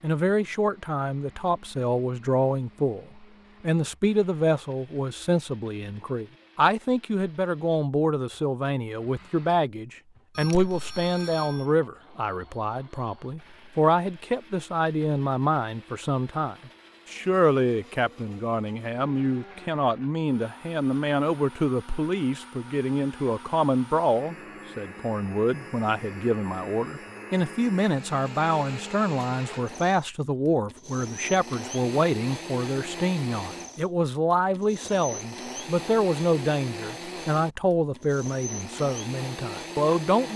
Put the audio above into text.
In a very short time, the topsail was drawing full, and the speed of the vessel was sensibly increased. I think you had better go on board of the Sylvania with your baggage, and we will stand down the river, I replied promptly, for I had kept this idea in my mind for some time. Surely, Captain Garningham, you cannot mean to hand the man over to the police for getting into a common brawl, said Cornwood, when I had given my order. In a few minutes our bow and stern lines were fast to the wharf where the shepherds were waiting for their steam yacht. It was lively sailing, but there was no danger, and I told the fair maiden so many times. Well, don't